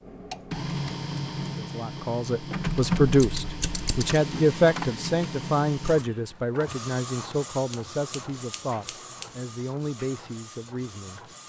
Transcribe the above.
as Locke calls it, was produced, which had the effect of sanctifying prejudice by recognizing so-called necessities of thought as the only bases of reasoning.